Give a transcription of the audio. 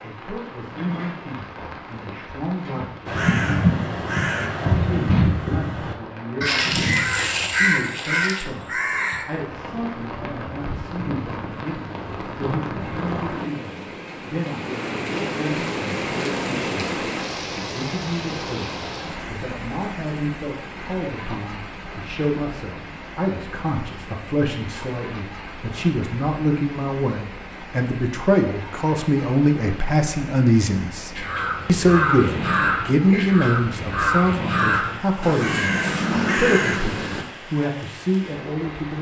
Also, das sind richtig. Und der Sturm sagt, ja, wir Timo, Carlito. Alexandre, Maxime, David, Florence, David, Bernard, this is me first. Without not having felt called upon to show myself, I was conscious of flushing slightly, but she was not looking my way, and the betrayal cost me only a passing uneasiness. She's so good, give me the names of some of those half-hearted men, critical people who have to see in order to believe.